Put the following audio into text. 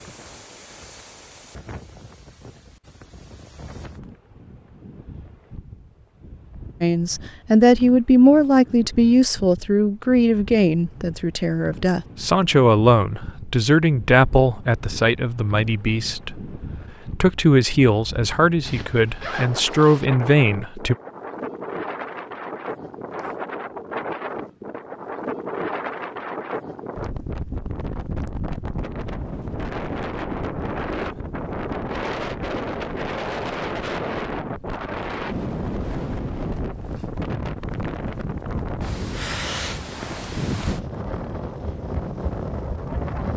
and that he would be more likely to be useful through greed of gain than through terror of death. Sancho alone, deserting Dapple at the sight of the mighty beast, took to his heels as hard as he could and strove in vain to